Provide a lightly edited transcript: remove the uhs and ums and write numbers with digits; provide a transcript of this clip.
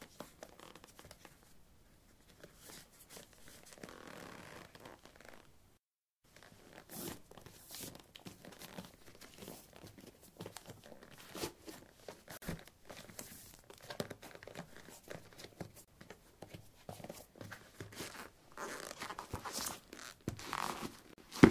(no speech)